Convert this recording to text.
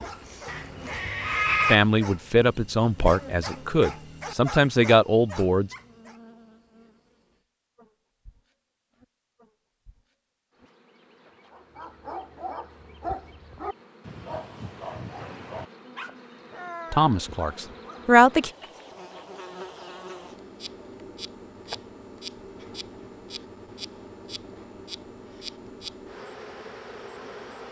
family would fit up its own part as it could. Sometimes they got old boards. Thomas Clarkson. Throughout the